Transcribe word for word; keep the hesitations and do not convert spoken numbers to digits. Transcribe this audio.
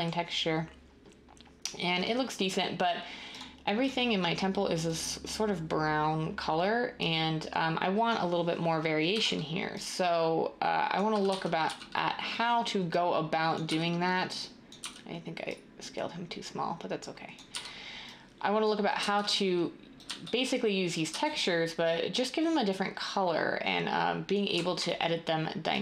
texture, and it looks decent, but everything in my temple is this sort of brown color, and um, I want a little bit more variation here. So uh, I want to look about at how to go about doing that. I think I scaled him too small, but that's okay. I want to look about how to basically use these textures, but just give them a different color, and um, being able to edit them dynamically.